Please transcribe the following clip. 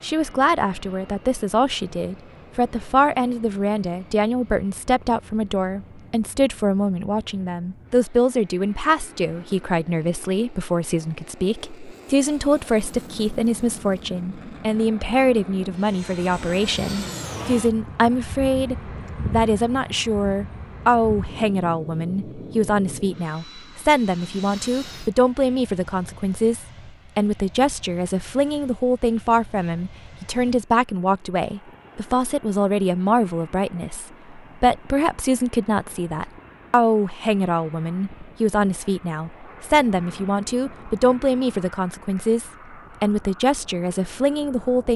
She was glad afterward that this is all she did, for at the far end of the veranda, Daniel Burton stepped out from a door and stood for a moment watching them. "Those bills are due and past due," he cried nervously, before Susan could speak. Susan told first of Keith and his misfortune, and the imperative need of money for the operation. "Susan, I'm afraid... that is, I'm not sure..." "Oh, hang it all, woman." He was on his feet now. "Send them if you want to, but don't blame me for the consequences." And with a gesture as if flinging the whole thing far from him, he turned his back and walked away. The faucet was already a marvel of brightness, but perhaps Susan could not see that. "Oh, hang it all, woman." He was on his feet now. "Send them if you want to, but don't blame me for the consequences." And with a gesture as if flinging the whole thing